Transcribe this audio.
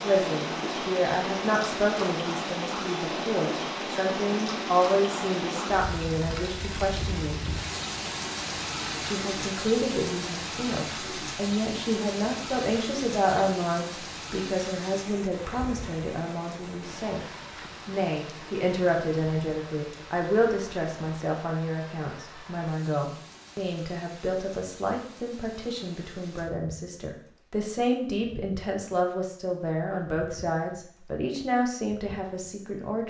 Present, dear, I have not spoken of these things to you before. Something always seemed to stop me when I wished to question you. She had concluded that you had failed, and yet she had not felt anxious about Armand because her husband had promised her that Armand would be safe. Nay, he interrupted energetically, I will distress myself on your account, my Margot. Seemed to have built up a slight thin partition between brother and sister. The same deep, intense love was still there on both sides, but each now seemed to have a secret origin.